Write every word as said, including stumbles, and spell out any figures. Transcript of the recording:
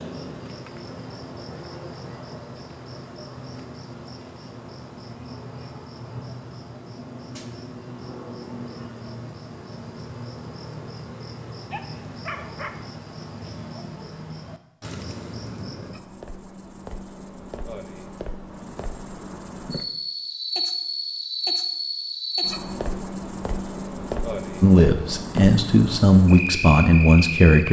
Sorry. It's it's it's Sorry. Lives as to some weak spot in one's character.